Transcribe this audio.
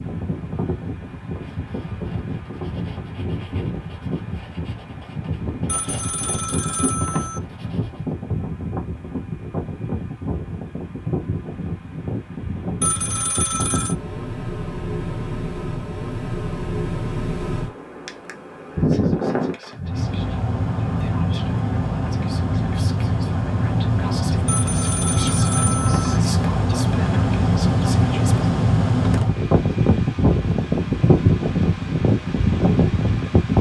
(no speech)